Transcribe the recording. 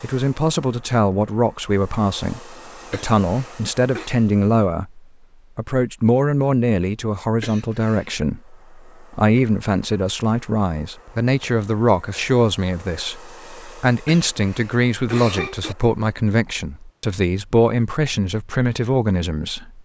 It was impossible to tell what rocks we were passing. The tunnel, instead of tending lower, approached more and more nearly to a horizontal direction. I even fancied a slight rise. The nature of the rock assures me of this, and instinct agrees with logic to support my conviction. Of these bore impressions of primitive organisms,